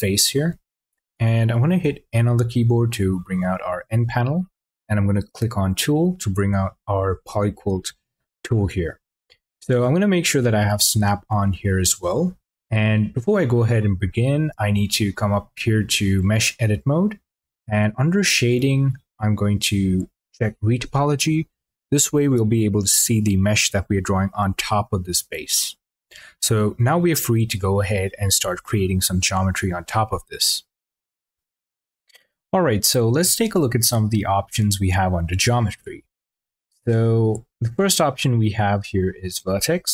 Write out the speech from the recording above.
face here. And I want to hit N on the keyboard to bring out our N panel. And I'm going to click on Tool to bring out our Polyquilt tool here. So I'm going to make sure that I have Snap on here as well. And before I go ahead and begin, I need to come up here to Mesh Edit Mode. And under Shading, I'm going to check Retopology. This way we'll be able to see the mesh that we are drawing on top of this base. So now we are free to go ahead and start creating some geometry on top of this. All right, so let's take a look at some of the options we have under geometry. So the first option we have here is vertex.